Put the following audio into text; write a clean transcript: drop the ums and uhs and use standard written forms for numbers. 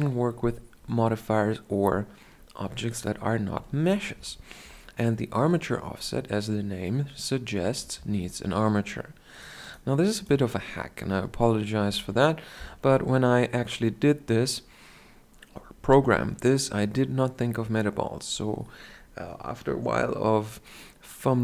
work with modifiers or objects that are not meshes. And the armature offset, as the name suggests, needs an armature. Now this is a bit of a hack, and I apologize for that, but when I actually did this, or programmed this, I did not think of metaballs. So after a while of fumbling